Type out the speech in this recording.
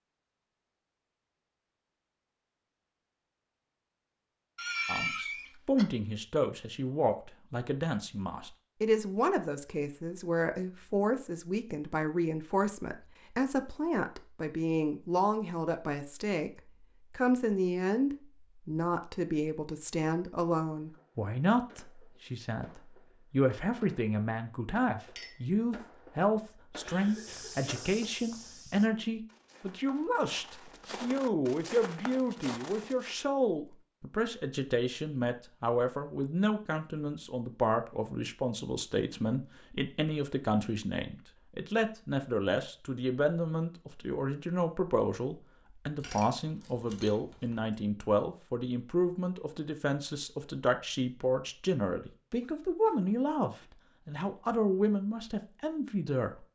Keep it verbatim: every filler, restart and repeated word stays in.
pointing his toes as he walked like a dancing master. It is one of those cases where a force is weakened by reinforcement, as a plant, by being long held up by a stake, comes in the end not to be able to stand alone. Why not? She said. You have everything a man could have. Youth, health, strength, education, energy. But you must. You, with your beauty, with your soul. The prestidigitation met, however, with no countenance on the part of responsible statesmen in any of the countries named. It led, nevertheless, to the abandonment of the original proposal and the passing of a bill in nineteen twelve for the improvement of the defences of the Dutch seaports generally. Think of the woman he loved, and how other women must have envied her.